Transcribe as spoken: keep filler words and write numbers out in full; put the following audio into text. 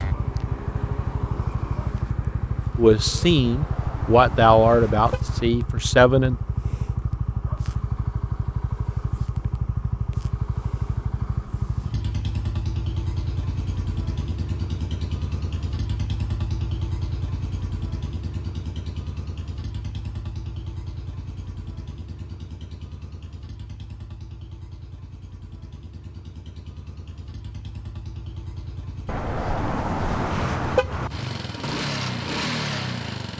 was seen what thou art about to see for seven and